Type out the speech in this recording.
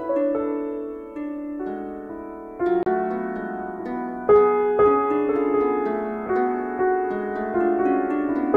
(no speech)